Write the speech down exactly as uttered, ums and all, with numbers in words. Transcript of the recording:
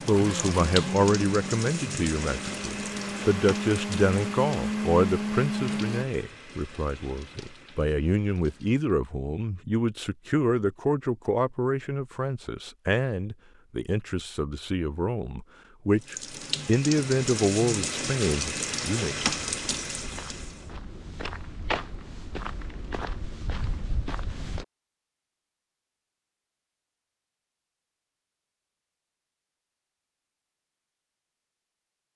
those whom I have already recommended to your majesty, the Duchess d'Alencon or the Princess Renee, replied Wolsey, by a union with either of whom you would secure the cordial cooperation of Francis and the interests of the See of Rome, which, in the event of a war with Spain, you may.